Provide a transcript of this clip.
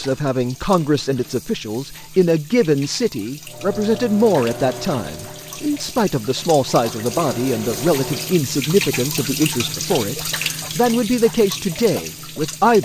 of having Congress and its officials in a given city represented more at that time, in spite of the small size of the body and the relative insignificance of the interest before it, than would be the case today with either